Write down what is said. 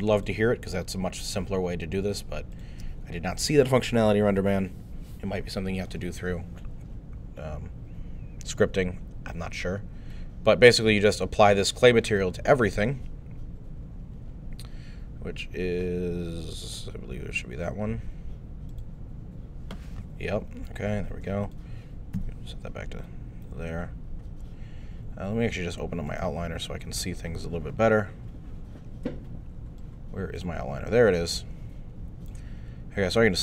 love to hear it, because that's a much simpler way to do this, but I did not see that functionality in RenderMan. It might be something you have to do through scripting. I'm not sure. But basically, you just apply this clay material to everything, which is, I believe it should be that one. Yep. Okay, there we go. Set that back to there. Let me actually just open up my outliner so I can see things a little bit better. Where is my outliner? There it is. Okay, so I can just